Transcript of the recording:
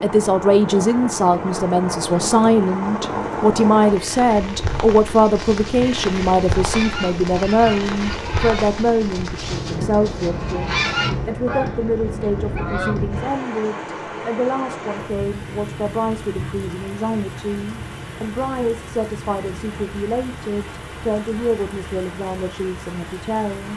At this outrageous insult, Mr. Menzies was silent. What he might have said, or what further provocation he might have received may be never known, for at that moment the chief himself walked in, and with that the middle stage of the proceedings ended, and the last one came, watched by Bryce with increasing anxiety, and Bryce, satisfied and secretly elated, turned to hear what Mr. Alexander Chiefson had to tell.